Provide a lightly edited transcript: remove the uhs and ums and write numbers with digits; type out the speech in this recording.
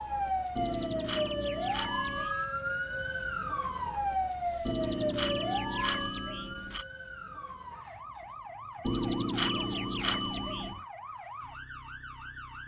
(no speech)